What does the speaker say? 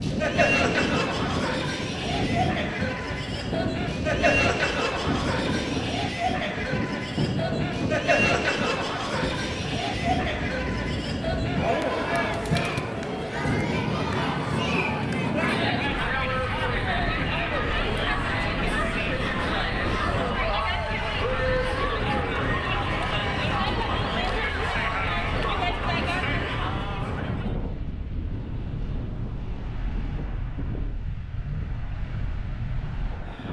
(no speech)